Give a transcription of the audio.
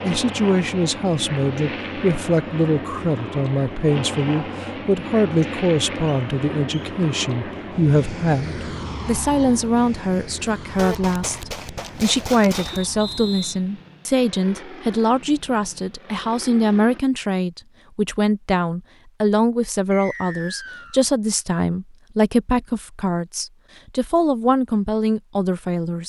A situation as housemaid would reflect little credit on my pains for you, would hardly correspond to the education you have had." The silence around her struck her at last, and she quieted herself to listen. His agent had largely trusted a house in the American trade, which went down, along with several others, just at this time, like a pack of cards, to fall of one compelling other failures.